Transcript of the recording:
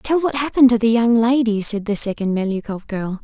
"Tell what happened to the young lady," said the second Melyukov girl.